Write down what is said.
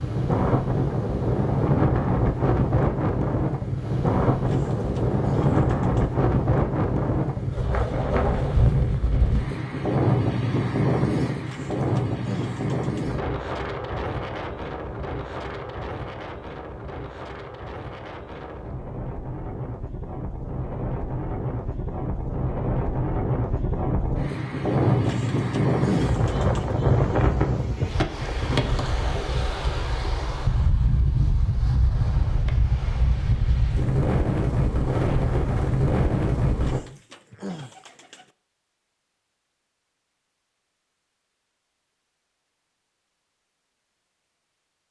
(no speech)